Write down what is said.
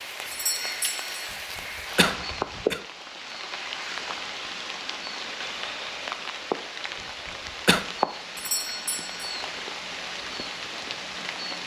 (no speech)